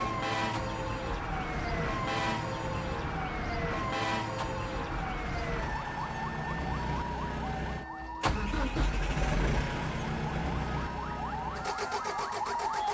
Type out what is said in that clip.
(no speech)